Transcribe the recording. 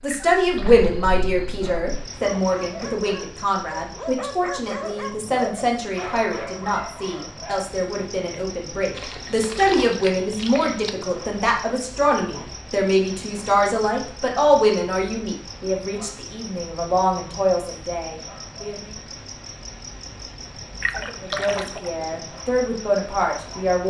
The study of women, my dear Peter, said Morgan with a wink at Conrad, which fortunately the 7th century pirate did not see, else there would have been an open break. The study of women is more difficult than that of astronomy. There may be 2 stars alike, but all women are unique. We have reached the evening of a long and toilsome day. Second with Robespierre, third with Bonaparte. We are